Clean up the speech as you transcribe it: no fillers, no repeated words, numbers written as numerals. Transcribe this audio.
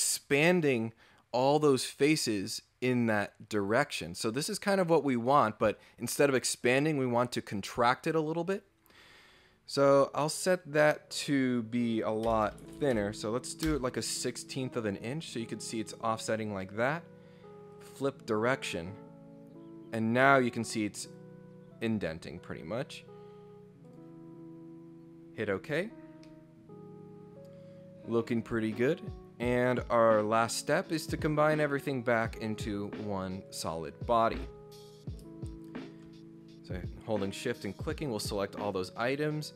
expanding all those faces in that direction. So this is kind of what we want, but instead of expanding, we want to contract it a little bit. So I'll set that to be a lot thinner. So let's do it like a 1/16 of an inch so you can see it's offsetting like that. Flip direction. And now you can see it's indenting pretty much. Hit OK. Looking pretty good. And our last step is to combine everything back into one solid body. So holding shift and clicking, we'll select all those items.